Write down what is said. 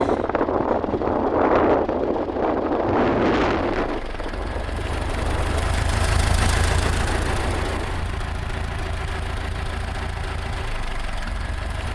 (no speech)